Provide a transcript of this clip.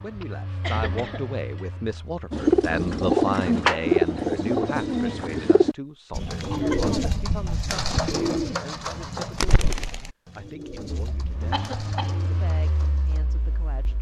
When we left, I walked away with Miss Waterford, and the fine day and her new hat persuaded us to saunter into London. On the side, I think in more you can